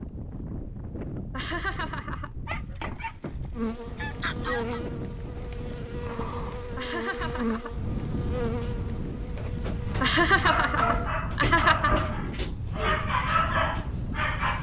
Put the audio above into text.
(no speech)